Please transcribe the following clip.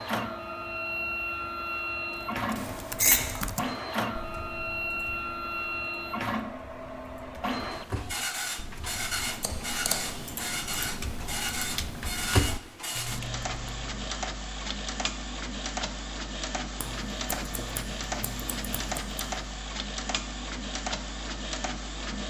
(no speech)